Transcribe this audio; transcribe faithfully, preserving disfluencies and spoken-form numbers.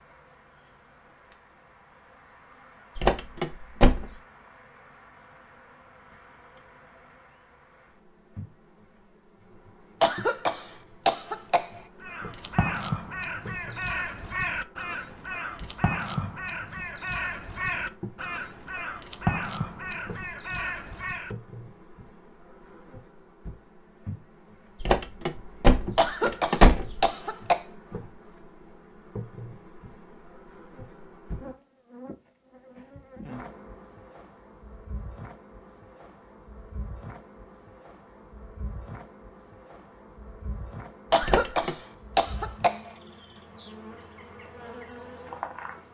(no speech)